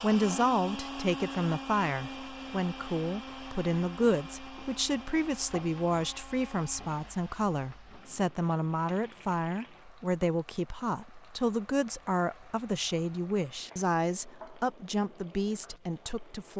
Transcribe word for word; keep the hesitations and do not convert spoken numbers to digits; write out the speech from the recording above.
When dissolved, take it from the fire. When cool, put in the goods, which should previously be washed free from spots and color. Set them on a moderate fire, where they will keep hot, till the goods are of the shade you wish. Up jumped the beast and took to flight.